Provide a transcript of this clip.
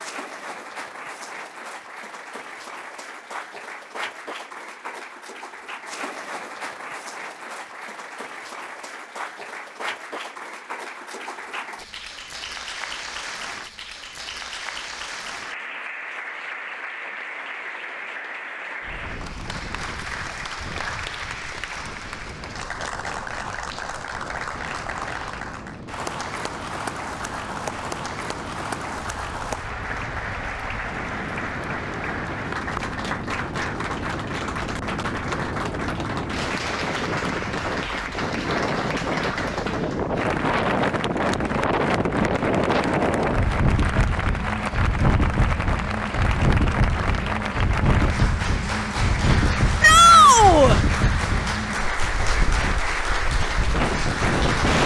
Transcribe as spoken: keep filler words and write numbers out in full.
(no speech)